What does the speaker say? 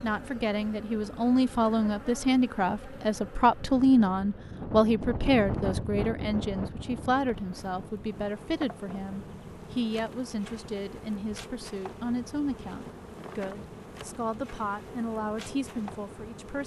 not forgetting that he was only following up this handicraft as a prop to lean on while he prepared those greater engines which he flattered himself would be better fitted for him. He yet was interested in his pursuit on its own account. Good. Scald the pot and allow a teaspoonful for each person.